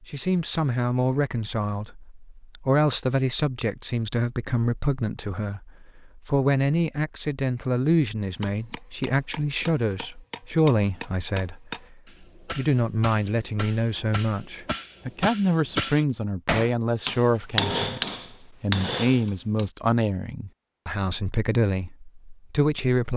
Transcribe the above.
She seems somehow more reconciled, or else the very subject seems to have become repugnant to her, for when any accidental allusion is made, she actually shudders. "Surely," I said, "you do not mind letting me know so much?" A cat never springs on her prey unless sure of catching it, and her aim is most unerring. "House in Piccadilly." To which he replied,